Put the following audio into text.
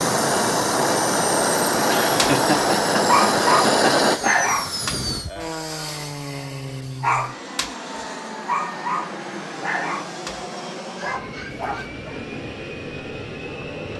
(no speech)